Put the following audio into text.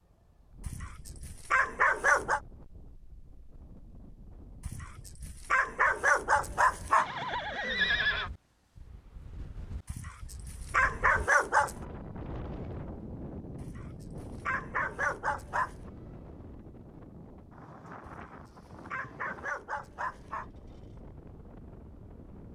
(no speech)